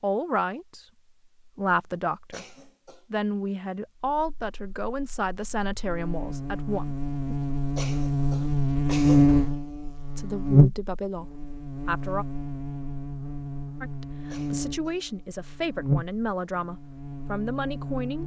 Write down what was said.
"All right," laughed the doctor. "Then we had all better go inside the sanitarium walls at once to the Rue de Babylone. After all, the situation is a favorite one in melodrama. From the money coining